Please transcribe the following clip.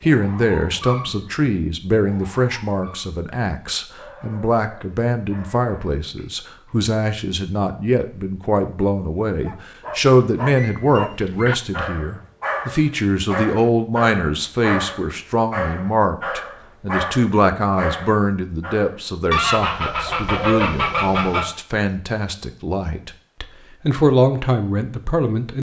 Here and there stumps of trees bearing the fresh marks of an axe, and black abandoned fireplaces, whose ashes had not yet been quite blown away, showed that men had worked and rested here. The features of the old miner's face were strongly marked, and his two black eyes burned in the depths of their sockets with a brilliant, almost fantastic light. And for a long time went the Parliament